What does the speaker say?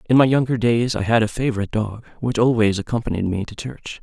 In my younger days, I had a favorite dog, which always accompanied me to church.